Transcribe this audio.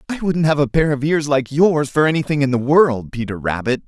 "I wouldn't have a pair of ears like yours for anything in the world, Peter Rabbit."